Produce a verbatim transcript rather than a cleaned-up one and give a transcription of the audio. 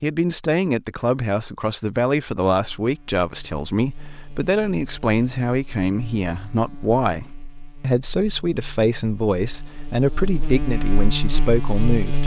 He had been staying at the clubhouse across the valley for the last week, Jarvis tells me, but that only explains how he came here, not why. He had so sweet a face and voice, and a pretty dignity when she spoke or moved.